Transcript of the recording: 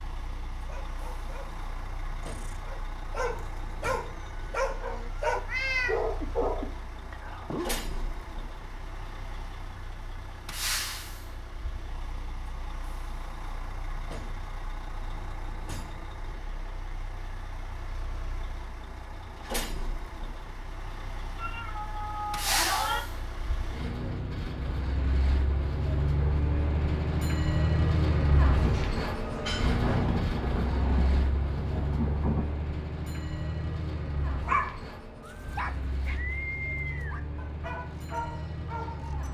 (no speech)